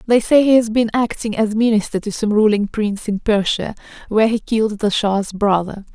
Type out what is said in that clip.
They say he has been acting as minister to some ruling prince in Persia, where he killed the Shah's brother.